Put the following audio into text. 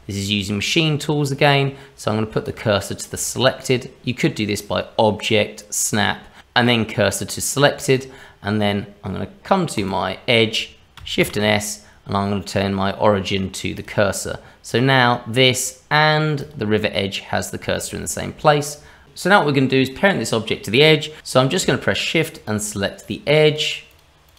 This is using machine tools again, so I'm going to put the cursor to the selected. You could do this by object, snap, and then cursor to selected, and then I'm going to come to my edge, Shift and S, and I'm going to turn my origin to the cursor. So now this and the river edge has the cursor in the same place. So now what we're going to do is parent this object to the edge. So I'm just going to press Shift and select the edge,